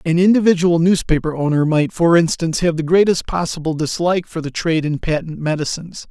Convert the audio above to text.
An individual newspaper owner might, for instance, have the greatest possible dislike for the trade in patent medicines.